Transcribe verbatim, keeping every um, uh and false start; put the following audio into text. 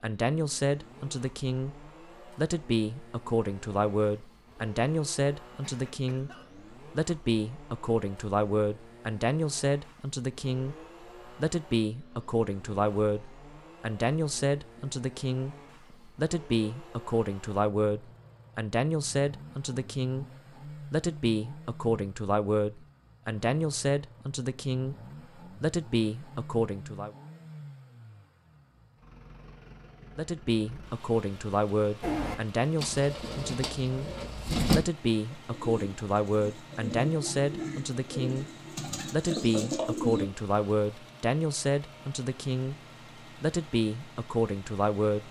And Daniel said unto the king, Let it be according to thy word. And Daniel said unto the king, Let it be according to thy word. And Daniel said unto the king, Let it be according to thy word. And Daniel said unto the king, Let it be according to thy word. And Daniel said unto the king, Let it be according to thy word. And Daniel said unto the king, Let it be according to thy word. Let it be according to thy word. And Daniel said unto the king, Let it be according to thy word. And Daniel said unto the king, Let it be according to thy word. Daniel said unto the king, Let it be according to thy word.